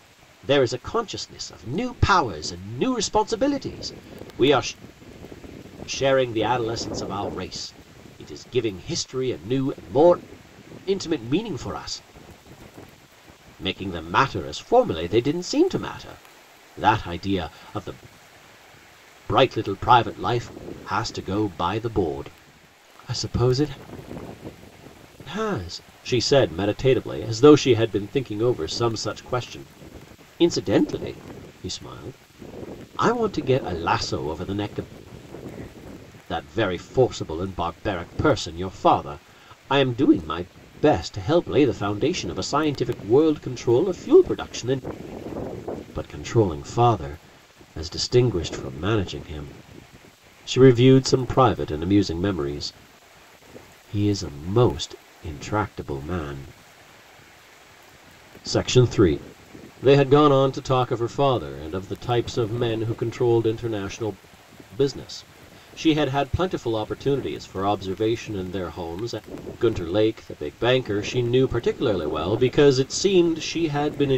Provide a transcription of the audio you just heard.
There is a consciousness of new powers and new responsibilities. We are sharing the adolescence of our race. It is giving history a new and more intimate meaning for us, making them matter as formerly they didn't seem to matter. That idea of the bright little private life has to go by the board. I suppose it has, she said meditatively, as though she had been thinking over some such question. Incidentally, he smiled, I want to get a lasso over the neck of that very forcible and barbaric person, your father. I am doing my best to help lay the foundation of a scientific world control of fuel production, but controlling father, as distinguished from managing him. She reviewed some private and amusing memories. He is a most intractable man. Section 3. They had gone on to talk of her father and of the types of men who controlled international business. She had had plentiful opportunities for observation in their homes. Gunter Lake, the big banker, she knew particularly well because it seemed she had been